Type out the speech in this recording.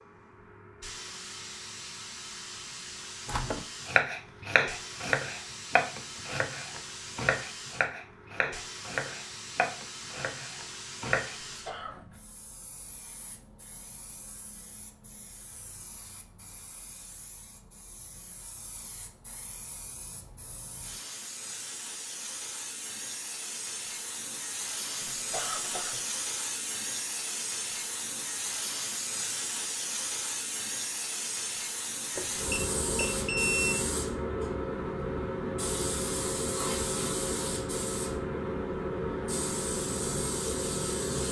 (no speech)